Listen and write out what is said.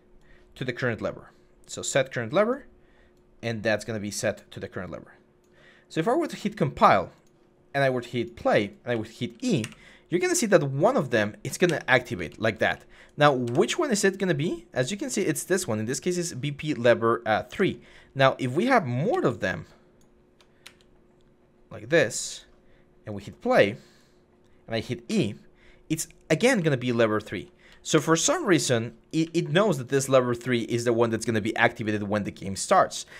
to the current lever. So set current lever, and that's going to be set to the current lever. So if I were to hit compile, and I were to hit play, and I would hit E, you're going to see that one of them, it's going to activate like that. Now, which one is it going to be? As you can see, it's this one. In this case, it's BP lever 3. Now, if we have more of them, like this, and we hit play, and I hit E, it's again going to be lever 3. So for some reason, it knows that this lever 3 is the one that's going to be activated when the game starts.